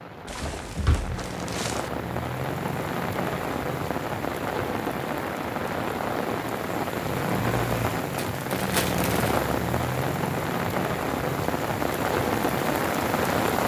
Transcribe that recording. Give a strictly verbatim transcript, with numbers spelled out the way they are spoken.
(no speech)